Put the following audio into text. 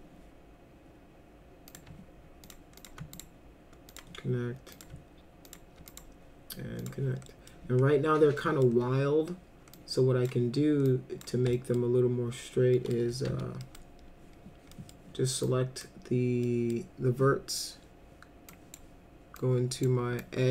Connect. And connect. And right now they're kind of wild. So what I can do to make them a little more straight is just select the verts. Go into my edge.